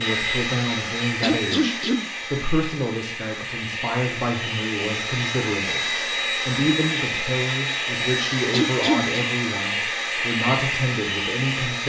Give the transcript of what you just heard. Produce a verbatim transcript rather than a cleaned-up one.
was profound and that age, the personal respect inspired by Henry was considerable, and even the terror with which he overawed everyone were not attended with any consideration